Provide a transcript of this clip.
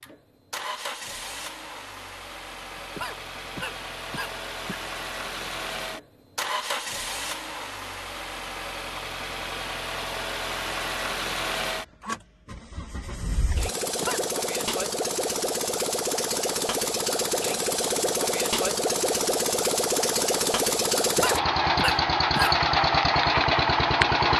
(no speech)